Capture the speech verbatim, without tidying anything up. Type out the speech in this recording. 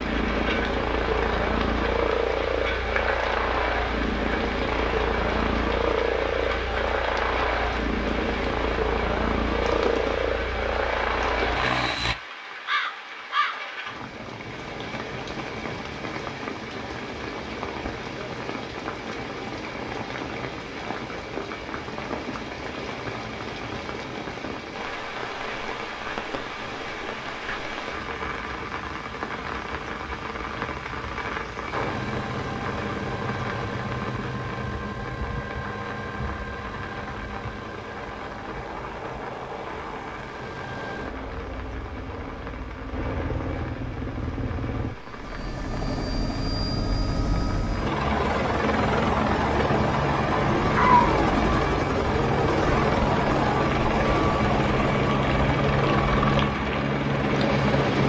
(no speech)